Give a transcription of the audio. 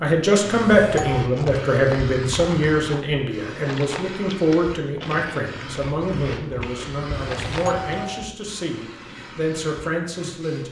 I had just come back to England after having been some years in India and was looking forward to meet my friends, among whom there was none I was more anxious to see than Sir Francis Linton.